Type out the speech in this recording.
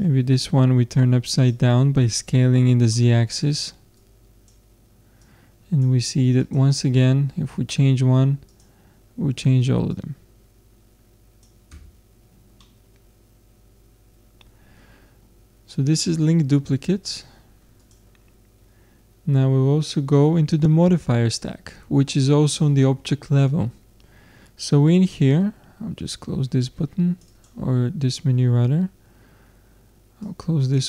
Maybe this one we turn upside down by scaling in the z-axis. And we see that once again, if we change one, we'll change all of them. So this is link duplicate. Now we'll also go into the modifier stack, which is also on the object level. So in here, I'll just close this button, or this menu rather. I'll close this